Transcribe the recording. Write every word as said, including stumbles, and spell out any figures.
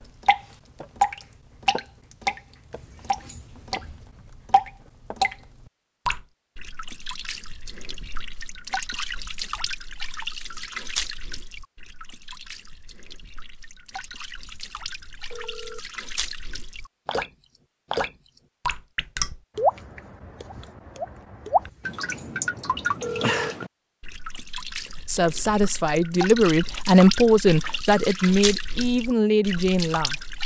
Self-satisfied, deliberate, and imposing that it made even Lady Jane laugh.